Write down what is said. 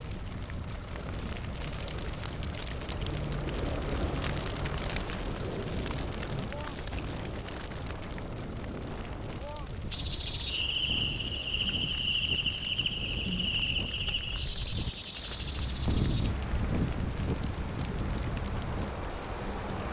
(no speech)